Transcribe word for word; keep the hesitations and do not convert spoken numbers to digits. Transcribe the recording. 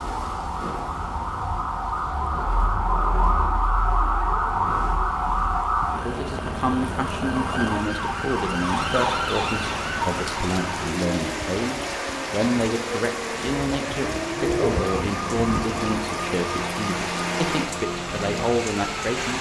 It has become the fashion and almost accorded in the first quarters of its delightfully learned age, when they would correct ill nature fit or inform the ignorance of churches. It thinks fit to lay hold on that great